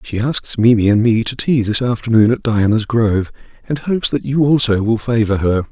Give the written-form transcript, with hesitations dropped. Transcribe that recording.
She asks Mimi and me to tea this afternoon at Diana's Grove, and hopes that you also will favour her.